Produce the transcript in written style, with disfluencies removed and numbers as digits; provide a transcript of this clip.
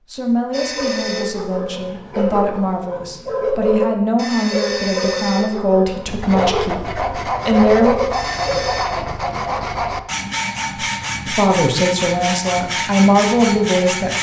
Sir Melias beheld this adventure, and thought it marvellous, but he had no hunger but of the crown of gold he took much keep. And there... Father, said Sir Launcelot, I marvel of the voice that